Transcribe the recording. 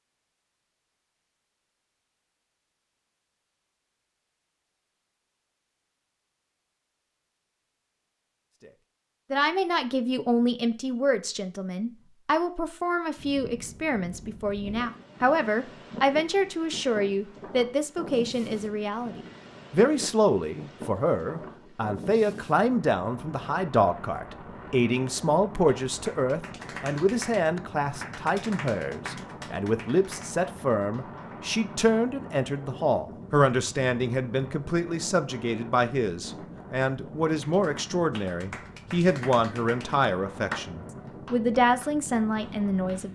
That I may not give you only empty words, gentlemen, I will perform a few experiments before you now. However, I venture to assure you that this vocation is a reality. Very slowly, for her, Althea climbed down from the high dog cart, aiding Small Porges to earth, and with his hand clasped tight in hers, and with lips set firm, she turned and entered the hall. Her understanding had been completely subjugated by his, and, what is more extraordinary, he had won her entire affection. With the dazzling sunlight and the noise of